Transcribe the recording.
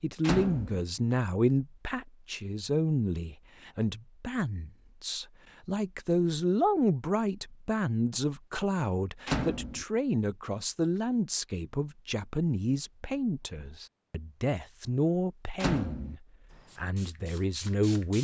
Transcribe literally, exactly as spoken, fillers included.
It lingers now in patches only, and bands, like those long bright bands of cloud that train across the landscape of Japanese painters. Death nor pain, and there is no wind.